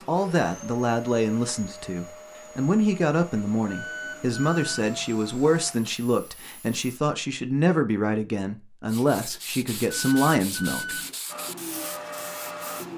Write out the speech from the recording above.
All that the lad lay and listened to, and when he got up in the morning, his mother said she was worse than she looked, and she thought she should never be right again unless she could get some lion's milk.